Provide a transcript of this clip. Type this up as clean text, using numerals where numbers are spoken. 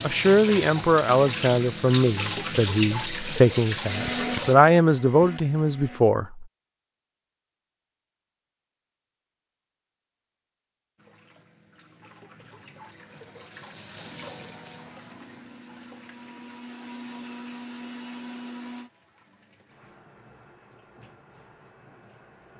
"Assure the Emperor Alexander from me," said he, taking his hat, "that I am as devoted to him as before."